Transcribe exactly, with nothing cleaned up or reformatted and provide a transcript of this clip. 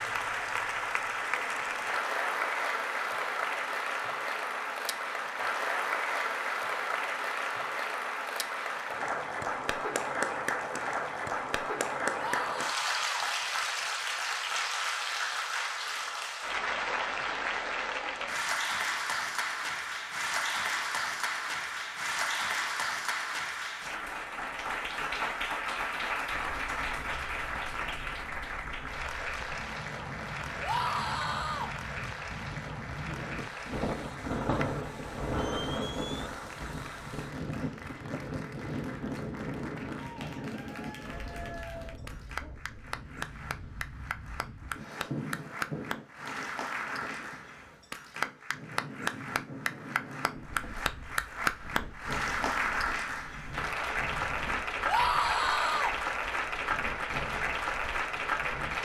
(no speech)